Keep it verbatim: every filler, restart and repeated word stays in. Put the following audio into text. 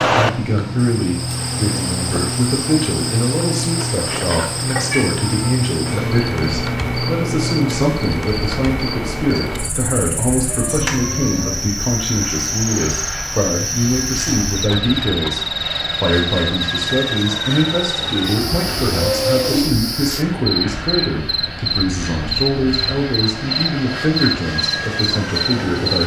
He got early with Lumber with a vigil in a little sweet-stuff shop next door to the Angel at Ritters. Let us assume something of the scientific spirit, the hard, almost professional tone of the conscientious realist, for you may proceed without details. Fired by these discoveries, an investigator might perhaps have pursued his inquiries further, to bruises on the shoulders, elbows, and even the finger joints of the central figure of our